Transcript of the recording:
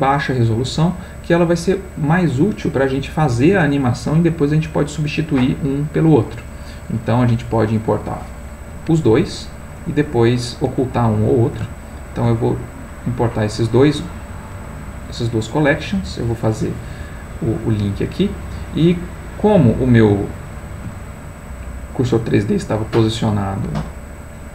baixa resolução, que ela vai ser mais útil para a gente fazer a animação e depois a gente pode substituir um pelo outro. Então a gente pode importar os dois e depois ocultar um ou outro. Então eu vou importar essas duas collections, eu vou fazer o link aqui, e como o meu cursor 3D estava posicionado